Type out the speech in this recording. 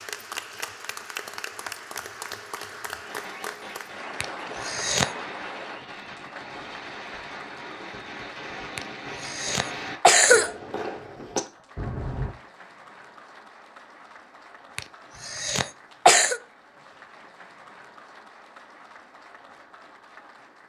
(no speech)